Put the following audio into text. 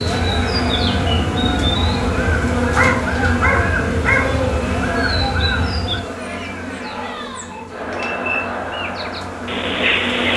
(no speech)